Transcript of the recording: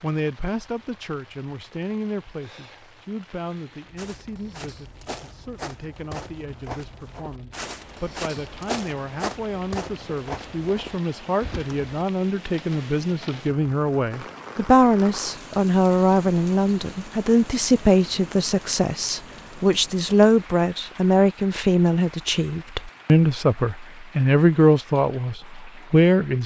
When they had passed up the church and were standing in their places, Jude found that the antecedent visit had certainly taken off the edge of this performance, but by the time they were halfway on with the service, he wished from his heart that he had not undertaken the business of giving her away. The Baroness, on her arrival in London, had anticipated the success which this low-bred American female had achieved. Into supper, and every girl's thought was, "Where is